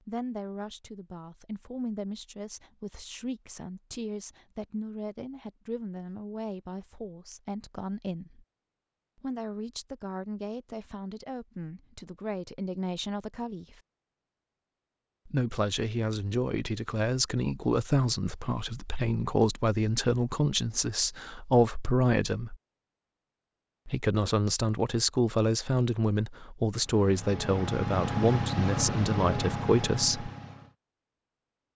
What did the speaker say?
Then they rushed to the bath, informing their mistress, with shrieks and tears, that Noureddin had driven them away by force and gone in. When they reached the garden gate they found it open, to the great indignation of the Caliph. No pleasure he has enjoyed, he declares, can equal 1,000th part of the pain caused by the internal consciousness of pariahdom. He could not understand what his schoolfellows found in women, or the stories they told about wantonness and delight of coitus.